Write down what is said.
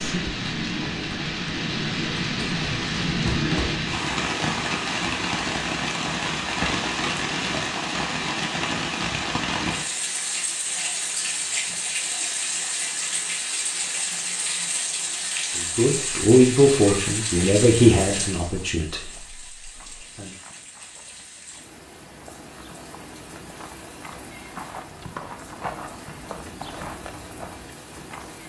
Good or evil fortune whenever he had an opportunity.